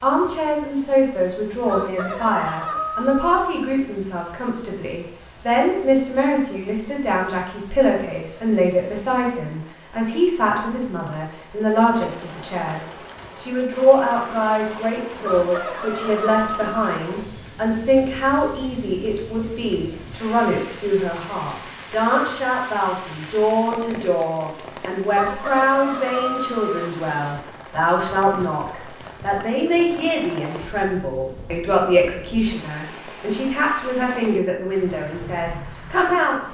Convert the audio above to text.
Armchairs and sofas were drawn near the fire, and the party grouped themselves comfortably. Then Mr. Merrithew lifted down Jackie's pillowcase and laid it beside him, as he sat with his mother in the largest of the chairs. She would draw out Guy's great sword, which he had left behind, and think how easy it would be to run it through her heart. Dance shalt thou from door to door, and where proud vain children dwell, thou shalt knock, that they may hear thee and tremble. Dwelt the executioner, and she tapped with her fingers at the window and said, "Come out!